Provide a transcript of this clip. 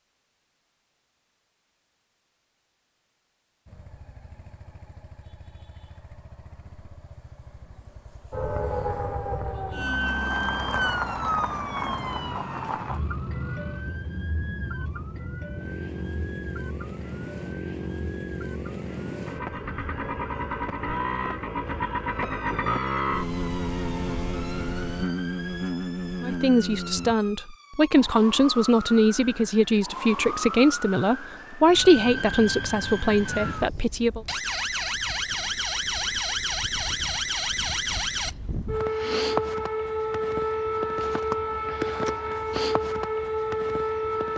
Things used to stand. Wickham's conscience was not uneasy because he had used a few tricks against the miller. Why should he hate that unsuccessful plaintiff, that pitiable...